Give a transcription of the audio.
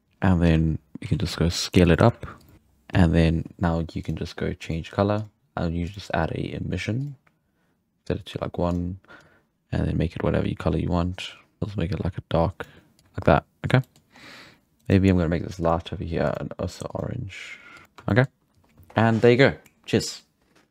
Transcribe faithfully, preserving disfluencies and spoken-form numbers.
and then you can just go scale it up, and then now you can just go change color, and you just add a emission, set it to like one, and then make it whatever color you want. Let's make it like a dark, like that. Okay, maybe I'm gonna make this light over here and also orange. Okay, and there you go. Cheers.